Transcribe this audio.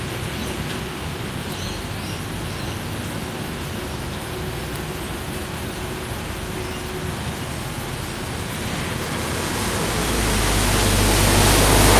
(no speech)